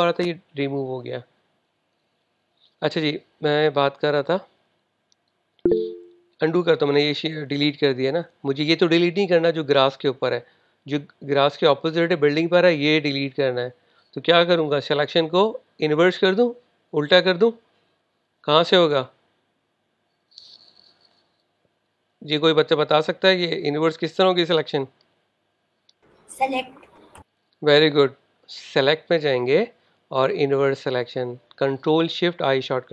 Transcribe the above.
रहा था, ये रिमूव हो गया। अच्छा जी, मैं बात कर रहा था, अंडू करता हूँ, मैंने ये डिलीट कर दिया ना। मुझे ये तो डिलीट नहीं करना जो ग्रास के ऊपर है, जो ग्रास के ऑपोजिट है बिल्डिंग पर है, ये डिलीट करना है। तो क्या करूँगा, सिलेक्शन को इन्वर्स कर दूँ, उल्टा कर दूँ, कहाँ से होगा जी? कोई बच्चा बता सकता है ये इन्वर्स किस तरह होगी selection? Select. Very good, select में जाएंगे और इन्वर्स सिलेक्शन, कंट्रोल शिफ्ट आई शॉर्टकट